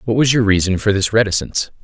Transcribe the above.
What was your reason for this reticence?